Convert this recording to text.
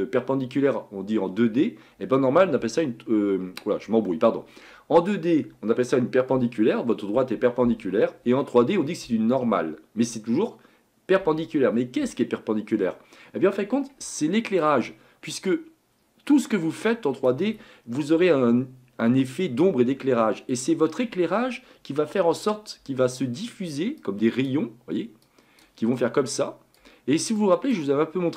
perpendiculaire, on dit en 2D, et bien normal, on appelle ça une... voilà, je m'embrouille, pardon. En 2D, on appelle ça une perpendiculaire, votre droite est perpendiculaire, et en 3D, on dit que c'est une normale. Mais c'est toujours perpendiculaire. Mais qu'est-ce qui est perpendiculaire? Eh bien, en fin de compte, c'est l'éclairage, puisque tout ce que vous faites en 3D, vous aurez un effet d'ombre et d'éclairage. Et c'est votre éclairage qui va faire en sorte qu'il va se diffuser comme des rayons, voyez, qui vont faire comme ça. Et si vous vous rappelez, je vous avais un peu montré